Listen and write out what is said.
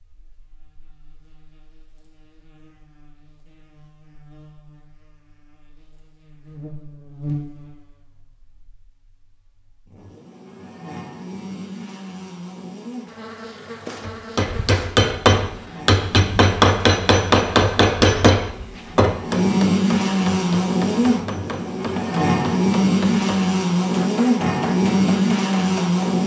(no speech)